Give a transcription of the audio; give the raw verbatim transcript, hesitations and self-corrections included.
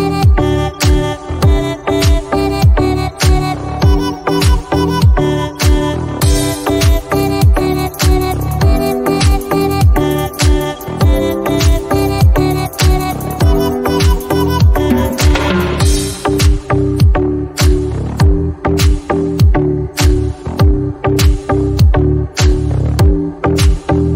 (no speech)